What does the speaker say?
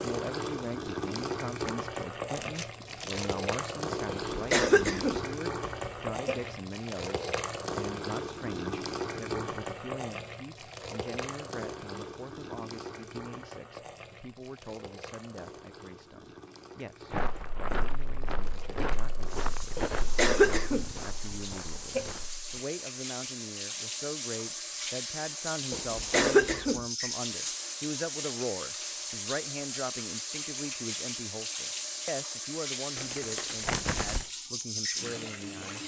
Whenever you rank the gaming companies consequently, there are Larson, Satisfy, Fusor, Crytek, and many others. It is not strange that it was with a feeling of peace and genuine regret that on the 4th of August, 1886, the people were told of his sudden death at Greystone. Yes, while ordinary adventure trips are not interesting, Greystone seemed after you immediately. The weight of the mountaineer was so great that Tad found himself unable to squirm from under. He was up with a roar, his right hand dropping instinctively to his empty holster. "Yes, if you are the one who did it," answered Tad, looking him squarely in the eyes.